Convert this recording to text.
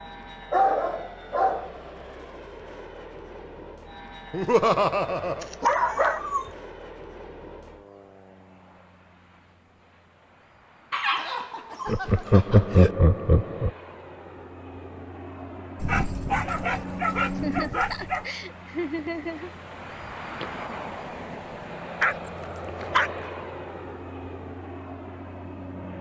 (no speech)